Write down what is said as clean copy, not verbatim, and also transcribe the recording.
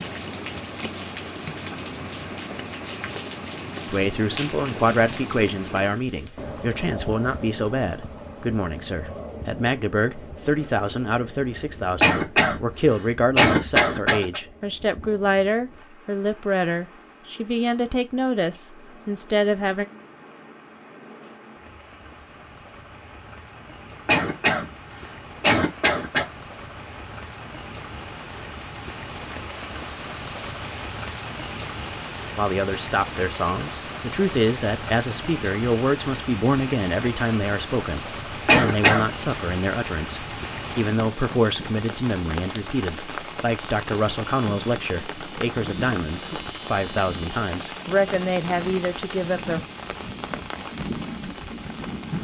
Way through simple and quadratic equations by our meeting. Your chance will not be so bad. Good morning, sir. At Magdeburg, 30,000 out of 36,000 were killed regardless of sex or age. Her step grew lighter, her lip redder. She began to take notice, instead of having... While the others stopped their songs. The truth is that, as a speaker, your words must be born again every time they are spoken. Then they will not suffer in their utterance, even though perforce committed to memory and repeated, like Dr. Russell Conwell's lecture, Acres of Diamonds, 5,000 times. Reckon they'd have either to give up their...